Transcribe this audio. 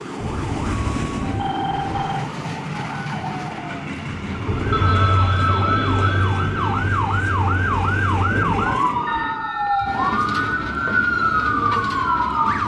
(no speech)